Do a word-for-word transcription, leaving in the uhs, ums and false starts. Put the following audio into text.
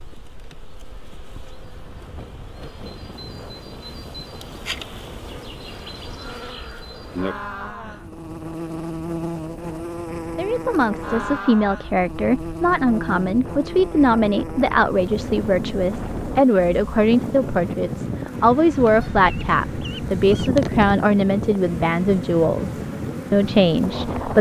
Nope. There is amongst us a female character, not uncommon, which we can nominate the outrageously virtuous. Edward, according to the portraits, always wore a flat cap, the base of the crown ornamented with bands of jewels. No change, but